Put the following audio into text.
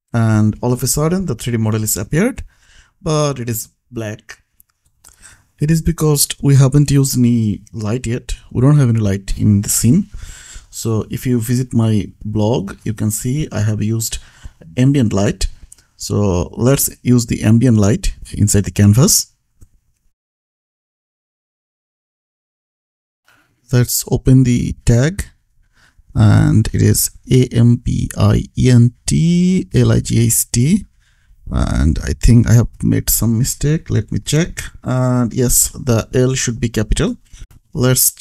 and all of a sudden the 3D model is appeared, but it is black. It is because we haven't used any light yet. We don't have any light in the scene. So if you visit my blog, you can see I have used ambient light. So let's use the ambient light inside the canvas. Let's open the tag, and it is AMBIENT-LIGHT, and I think I have made some mistake. Let me check. And yes, the L should be capital. Let's